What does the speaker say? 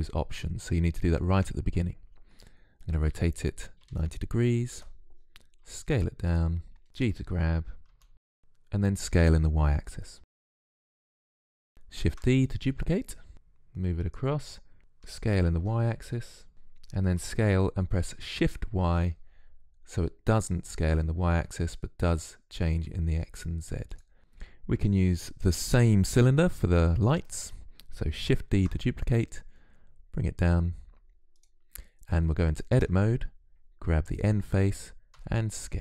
options. So you need to do that right at the beginning. I'm going to rotate it 90 degrees, scale it down, G to grab, and then scale in the Y-axis. Shift D to duplicate, move it across, scale in the Y-axis, and then scale and press Shift Y so it doesn't scale in the Y-axis but does change in the X and Z. We can use the same cylinder for the lights, so Shift D to duplicate, bring it down, and we'll go into edit mode, grab the end face and scale.